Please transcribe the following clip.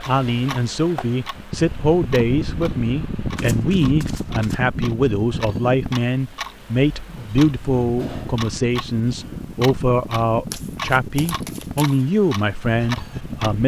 Aline and Sophie sit whole days with me, and we, unhappy widows of life men, make beautiful conversations over our chappie. Only you, my friend, are